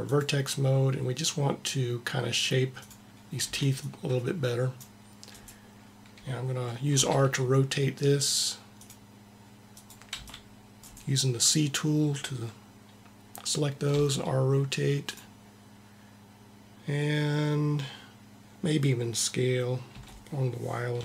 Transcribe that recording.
vertex mode, and we just want to kind of shape these teeth a little bit better. And I'm going to use R to rotate this, using the C tool to select those, R rotate, and maybe even scale along the Y a little